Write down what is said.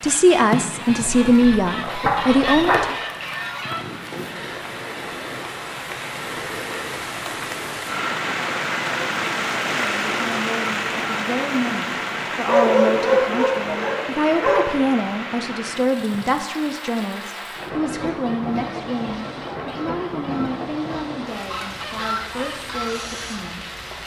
To see us and to see the new yard are the only If I open the piano, I should disturb the industrious journalist who is scribbling in the next room. I cannot even lay my finger on the day when the child's first day to come.